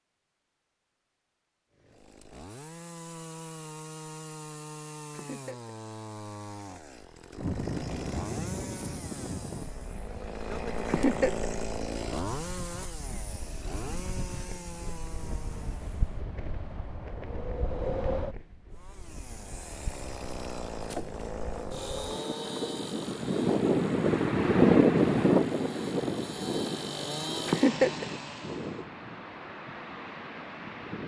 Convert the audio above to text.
(no speech)